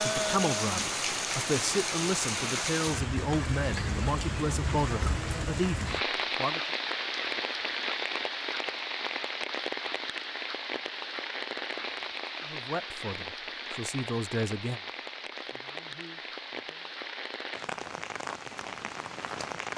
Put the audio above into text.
of the camel drivers as they sit and listen to the tales of the old men in the marketplace of Bodroghan at evening. I have wept for them, shall see those days again.